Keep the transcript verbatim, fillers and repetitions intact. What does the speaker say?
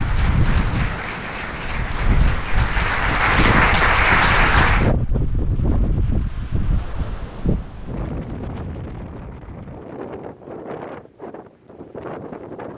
(no speech)